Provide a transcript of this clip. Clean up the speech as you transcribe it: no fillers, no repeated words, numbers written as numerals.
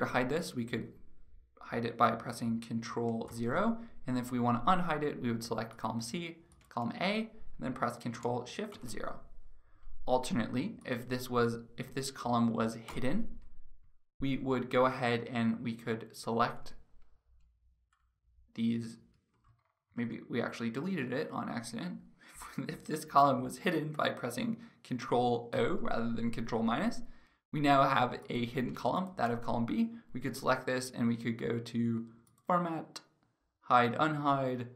to hide this, we could hide it by pressing Control-0, and then if we want to unhide it, we would select column C, column A, and then press Control-Shift-0. Alternately, if this column was hidden, we would go ahead and we could select these. Maybe we actually deleted it on accident. If this column was hidden by pressing Control-O rather than Control-, we now have a hidden column, that of column B. We could select this and we could go to Format, Hide, Unhide,